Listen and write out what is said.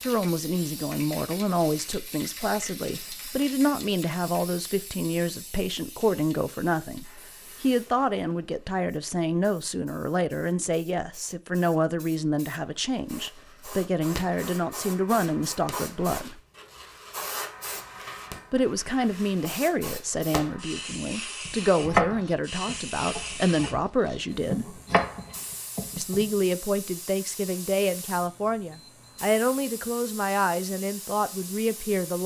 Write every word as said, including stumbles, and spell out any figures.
Tyrone was an easygoing mortal, and always took things placidly, but he did not mean to have all those fifteen years of patient courting go for nothing. He had thought Anne would get tired of saying no sooner or later, and say yes, if for no other reason than to have a change, but getting tired did not seem to run in the Stockwood blood. But it was kind of mean to Harriet, said Anne rebukingly, to go with her and get her talked about, and then drop her as you did. It's legally appointed Thanksgiving Day in California. I had only to close my eyes, and in thought would reappear the